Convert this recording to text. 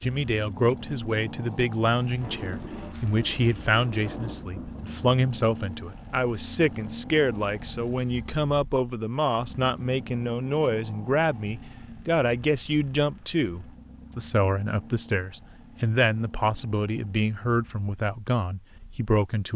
Jimmie Dale groped his way to the big lounging chair in which he had found Jason asleep, and flung himself into it. "I was sick and scared like, so when you come up over the moss, not making no noise, and grabbed me, God, I guess you'd jump too." The cellar and up the stairs, and then, the possibility of being heard from without gone, he broke into